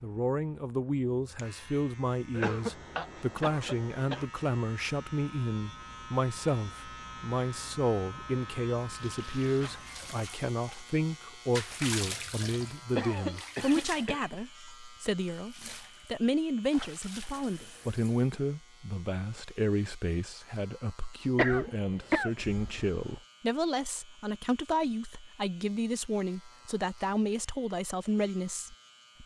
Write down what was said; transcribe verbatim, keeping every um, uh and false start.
The roaring of the wheels has filled my ears. The clashing and the clamor shut me in. Myself, my soul in chaos disappears. I cannot think or feel amid the din. From which I gather, said the Earl, that many adventures have befallen thee. But in winter, the vast, airy space had a peculiar and searching chill. Nevertheless, on account of thy youth, I give thee this warning, so that thou mayest hold thyself in readiness.